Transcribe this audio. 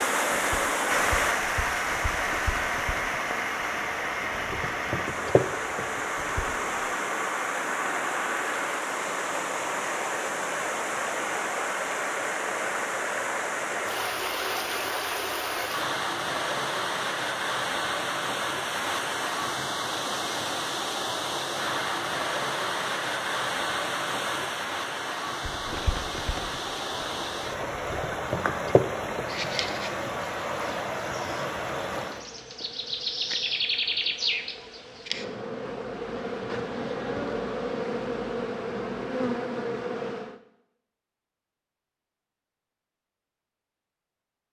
(no speech)